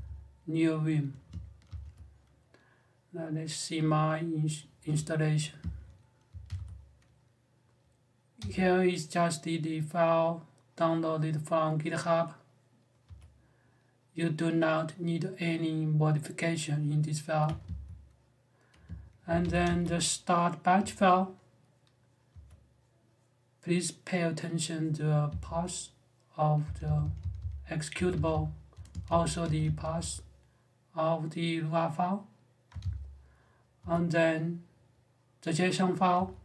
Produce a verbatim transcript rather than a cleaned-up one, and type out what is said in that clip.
New Vim. Now let's see my ins installation. Here is just the, the file downloaded from GitHub. You do not need any modification in this file. And then the start batch file. Please pay attention to the path of the executable, also the path of the Lua file, and then the JSON file.